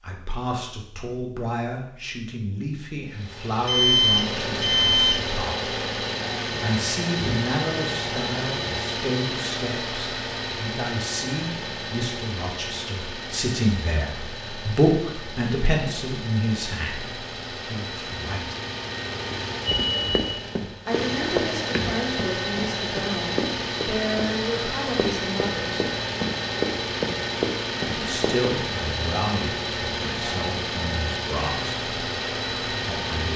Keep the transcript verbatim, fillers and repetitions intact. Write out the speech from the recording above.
I passed a tall briar shooting leafy and flowery branches across the path. I see the narrow stile with stone steps, and I see Mister Rochester sitting there, book and a pencil in his hand. He is writing. I remember Mister Farnsworth and Mister Brown. There were probably some others. And still I rallied myself from his grasp.